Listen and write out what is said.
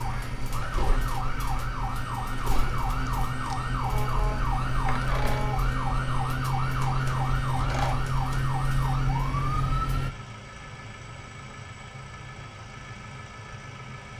(no speech)